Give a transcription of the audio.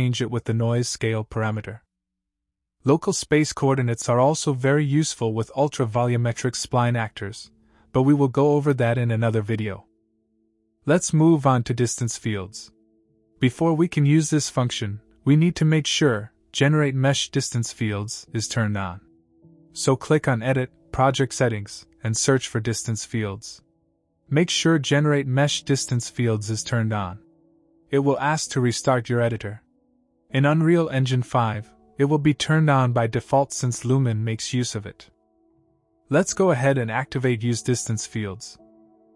change it with the noise scale parameter. Local space coordinates are also very useful with ultra-volumetric spline actors, but we will go over that in another video. Let's move on to distance fields. Before we can use this function, we need to make sure Generate Mesh Distance Fields is turned on. So click on Edit, Project Settings, and search for Distance Fields. Make sure Generate Mesh Distance Fields is turned on. It will ask to restart your editor. In Unreal Engine 5, it will be turned on by default since Lumen makes use of it. Let's go ahead and activate Use Distance Fields.